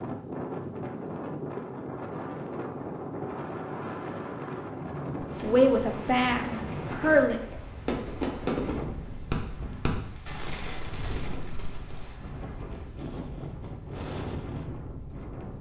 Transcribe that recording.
Away with a bang! Hurling!